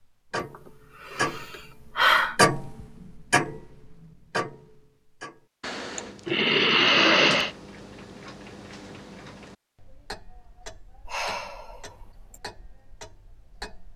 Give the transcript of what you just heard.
(no speech)